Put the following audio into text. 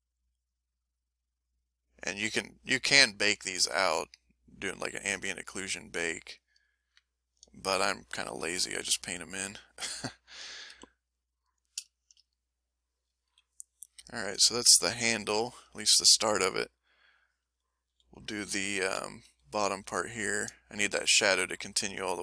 And you can bake these out doing like an ambient occlusion bake, but I'm kind of lazy. I just paint them in. Alright, so that's the handle, at least the start of it. We'll do the bottom part here. I need that shadow to continue all the